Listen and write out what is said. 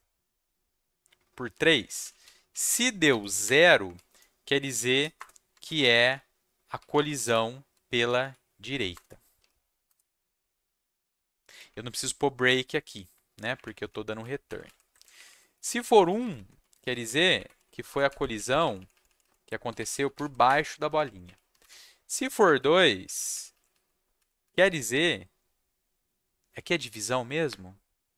por 3. Se deu 0, quer dizer que é a colisão pela direita. Eu não preciso pôr break aqui, né? Porque eu estou dando um return. Se for 1, quer dizer que foi a colisão que aconteceu por baixo da bolinha. Se for 2, quer dizer... Aqui é divisão mesmo?